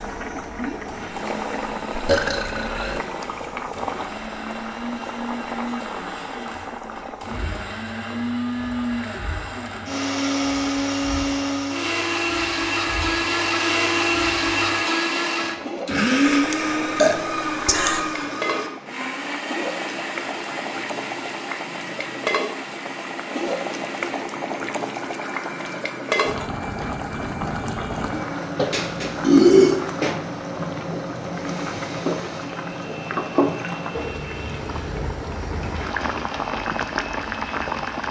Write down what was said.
(no speech)